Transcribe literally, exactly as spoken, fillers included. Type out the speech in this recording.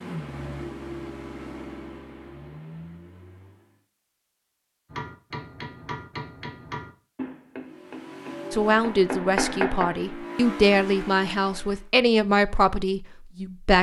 Surrounded the rescue party. You dare leave my house with any of my property, you back